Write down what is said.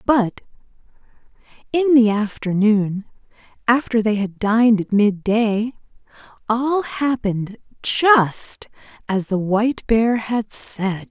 But in the afternoon, after they had dined at midday, all happened just as the White Bear had said.